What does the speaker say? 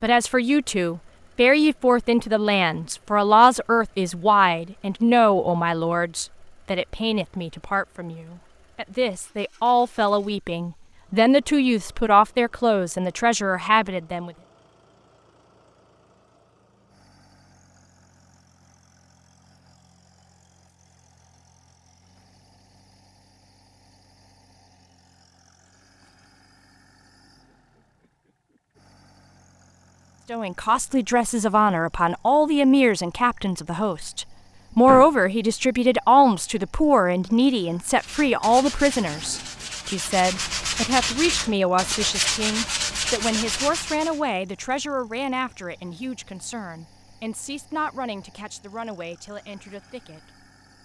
But as for you two, fare ye forth into the lands, for Allah's earth is wide, and know, O my lords, that it paineth me to part from you." At this they all fell a-weeping. Then the two youths put off their clothes, and the treasurer habited them with it. Bestowing costly dresses of honor upon all the emirs and captains of the host. Moreover, he distributed alms to the poor and needy and set free all the prisoners. He said, "It hath reached me, O auspicious king, that when his horse ran away, the treasurer ran after it in huge concern, and ceased not running to catch the runaway till it entered a thicket.